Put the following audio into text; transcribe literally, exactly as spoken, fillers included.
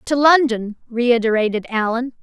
To London, reiterated Alan.